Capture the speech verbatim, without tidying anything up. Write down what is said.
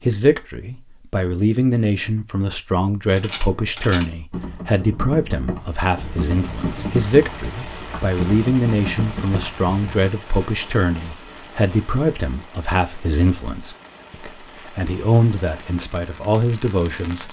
His victory, by relieving the nation from the strong dread of popish tyranny, had deprived him of half of his influence. His victory, by relieving the nation from the strong dread of popish tyranny, had deprived him of half his influence. And he owned that, in spite of all his devotions,